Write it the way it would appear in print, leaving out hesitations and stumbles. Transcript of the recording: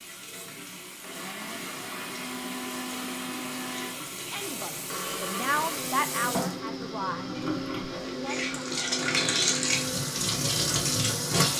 Anybody. But now that hour has arrived.